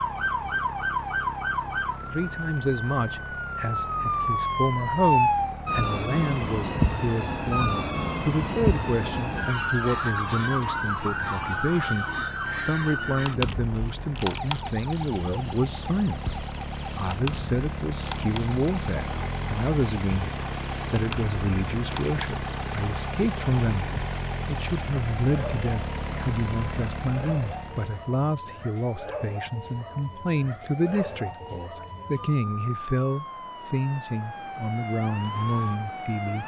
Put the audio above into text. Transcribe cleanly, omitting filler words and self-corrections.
3 times as much as at his former home, and the land was worth longer. To the third question, as to what was the most important occupation, some replied that the most important thing in the world was science. Others said it was skill in warfare, and others again that it was religious worship. I escaped from them. It should have bled to death had you not dressed my wound. But at last he lost patience and complained to the district court. The king, he fell fainting on the ground, moaning feebly.